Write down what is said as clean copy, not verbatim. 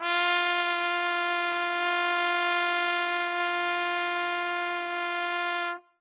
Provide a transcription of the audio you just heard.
(no speech)